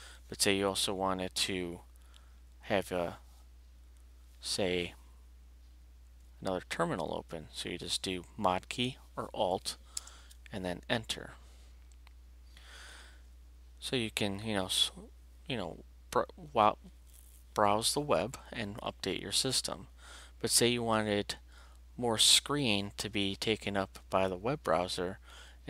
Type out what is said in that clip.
But say you also wanted to have say another terminal open, so you just do mod key or alt and then enter. So you can browse the web and update your system. But say you wanted more screen to be taken up by the web browser